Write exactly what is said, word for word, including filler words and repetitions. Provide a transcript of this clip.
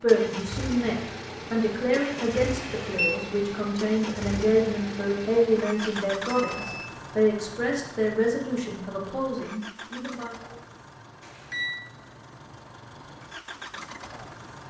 submit and declaring against the clause which contained an engagement for alienating their province, they expressed their resolution of opposing even by